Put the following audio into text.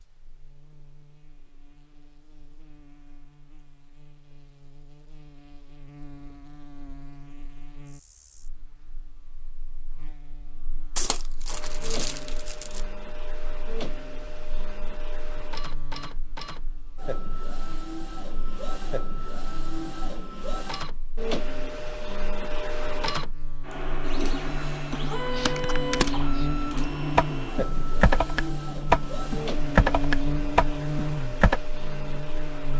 (no speech)